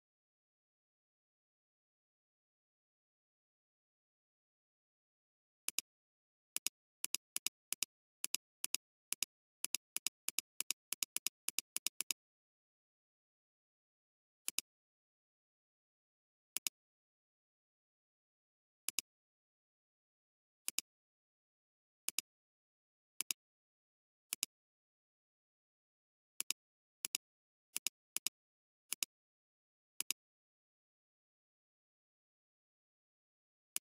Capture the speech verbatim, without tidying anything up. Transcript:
(no speech)